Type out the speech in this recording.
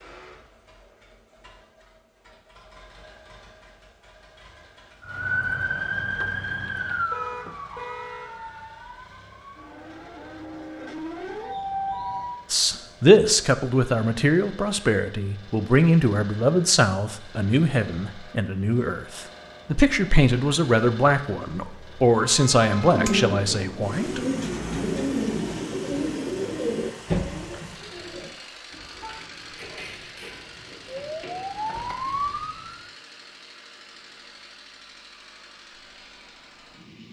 This, coupled with our material prosperity, will bring into our beloved South a new heaven and a new earth. The picture painted was a rather black one, or since I am black, shall I say white?